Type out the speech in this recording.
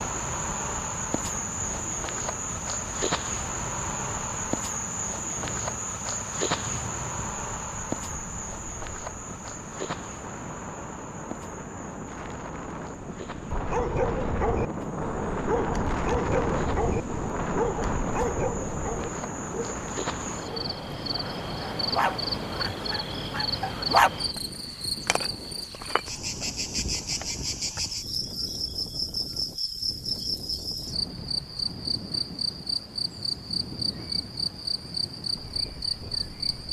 (no speech)